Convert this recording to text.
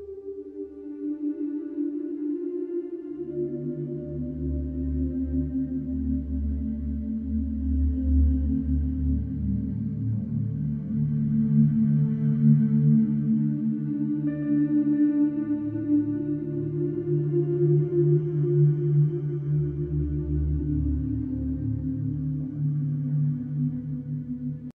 (no speech)